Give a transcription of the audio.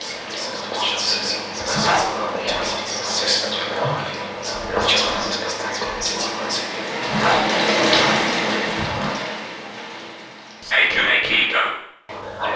(no speech)